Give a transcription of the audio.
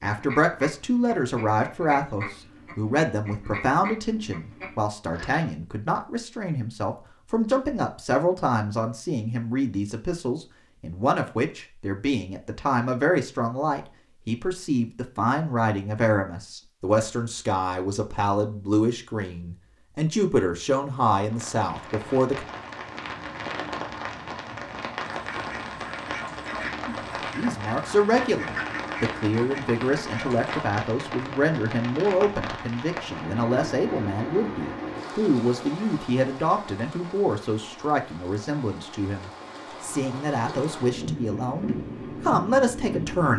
After breakfast, 2 letters arrived for Athos, who read them with profound attention, whilst D'Artagnan could not restrain himself from jumping up several times on seeing him read these epistles, in one of which, there being at the time a very strong light, he perceived the fine writing of Aramis. The western sky was a pallid bluish green, and Jupiter shone high in the south before the... These marks are regular. The clear and vigorous intellect of Athos would render him more open to conviction than a less able man would be. Who was the youth he had adopted and who bore so striking a resemblance to him? Seeing that Athos wished to be alone, "Come, let us take a turn